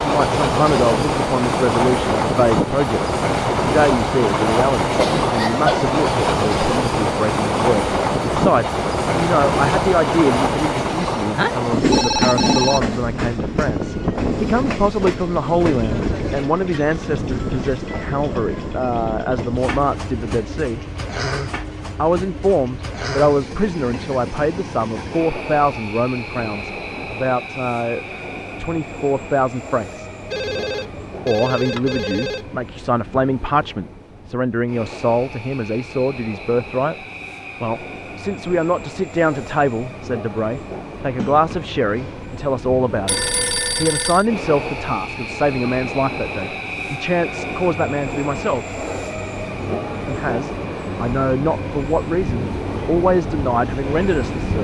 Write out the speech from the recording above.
Like some time ago, I looked upon this resolution as a vague project. Today you see it as a reality, and you must have looked at it as images breaking its word. Besides, you know, I had the idea that you could introduce me to some of the Paris salons when I came to France. He comes possibly from the Holy Land, and one of his ancestors possessed Calvary, as the Montmartres did the Dead Sea. I was informed that I was prisoner until I paid the sum of 4,000 Roman crowns, about 24,000 francs. Or, having delivered you, make you sign a flaming parchment, surrendering your soul to him as Esau did his birthright. Well, since we are not to sit down to table, said Debray, take a glass of sherry and tell us all about it. He had assigned himself the task of saving a man's life that day, and chance caused that man to be myself. And has, I know not for what reason, always denied having rendered us the service.